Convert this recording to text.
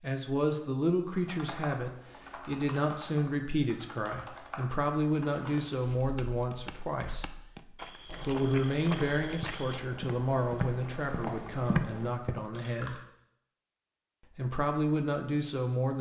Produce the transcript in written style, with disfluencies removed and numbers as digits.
As was the little creature's habit, it did not soon repeat its cry, and probably would not do so more than once or twice, but would remain bearing its torture till the morrow, when the trapper would come and knock it on the head, and probably would not do so more